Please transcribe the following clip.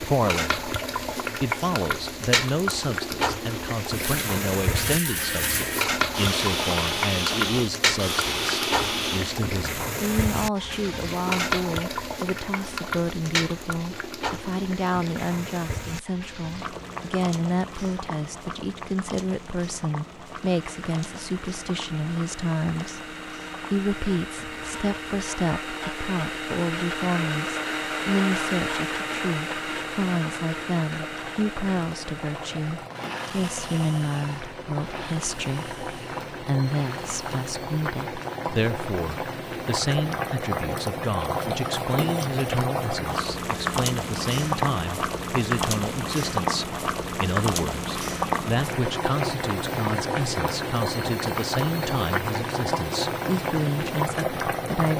Corollary. It follows that no substance, and consequently no extended substance, insofar as it is substance, is divisible. We may all shoot a wild bull, or the toss the good and beautiful, the fighting down the unjust and sensual. Again, in that protest which each considerate person makes against the superstition of his times, he repeats, step for step, the plot for old reformers, and in the search after truth, finds like them new pearls to virtue. This human mind wrote history, and this must read it. Therefore, the same attributes of God which explain his eternal essence explain at the same time his eternal existence. In other words, that which constitutes God's essence constitutes at the same time his existence. Equally intrinsic, the